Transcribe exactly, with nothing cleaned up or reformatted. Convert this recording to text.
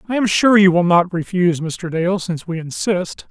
I am sure you will not refuse, Mister Dale, since we insist.